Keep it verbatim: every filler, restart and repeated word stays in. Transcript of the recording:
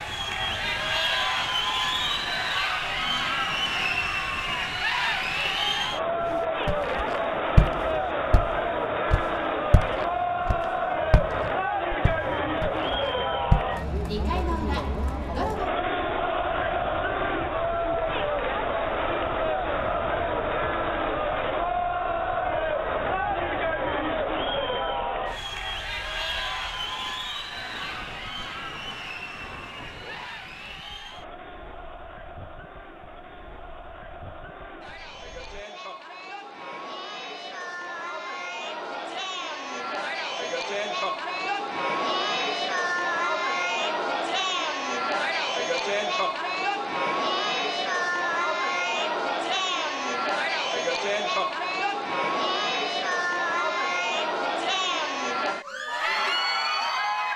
(no speech)